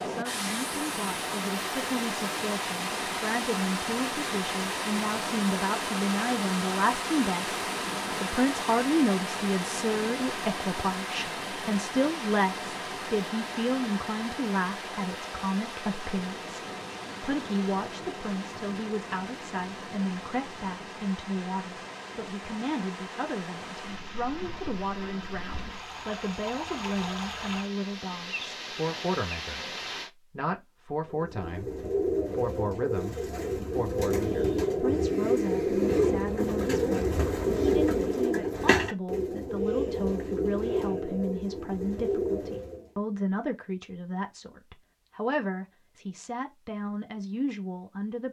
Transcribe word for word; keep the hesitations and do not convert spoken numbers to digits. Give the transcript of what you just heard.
But nothing thought of the fickleness of fortune, granted him two of his wishes, and now seemed about to deny him the last and best. The prince hardly noticed the absurd equipage, and still less did he feel inclined to laugh at its comic appearance. Punnikey watched the prince till he was out of sight, and then crept back into the water. But he commanded the other lad to be thrown into the water and drowned, like the bales of linen and the little dogs. Four quarter maker. Not four four time, four four rhythm, four four meter. Prince rose up and looked sadly on his plate. He didn't believe it possible that the little toad could really help him in his present difficulty. Toads and other creatures of that sort. However, he sat down as usual under the